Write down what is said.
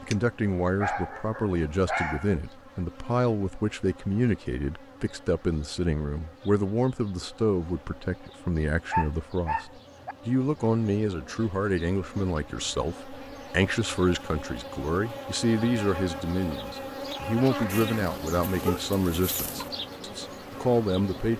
Conducting wires were properly adjusted within it, and the pile with which they communicated fixed up in the sitting room, where the warmth of the stove would protect it from the action of the frost. Do you look on me as a true-hearted Englishman like yourself, anxious for his country's glory? You see, these are his dominions. He won't be driven out without making some resistance. Call them the patriots.